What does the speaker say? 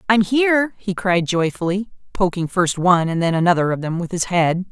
"I'm here," he cried joyfully, poking first one and then another of them with his head.